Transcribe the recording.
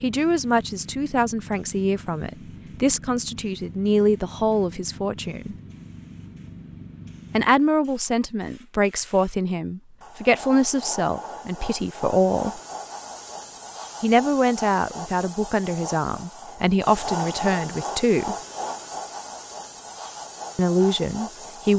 He drew as much as 2,000 francs a year from it. This constituted nearly the whole of his fortune. An admirable sentiment breaks forth in him, forgetfulness of self and pity for all. He never went out without a book under his arm, and he often returned with 2. An illusion, he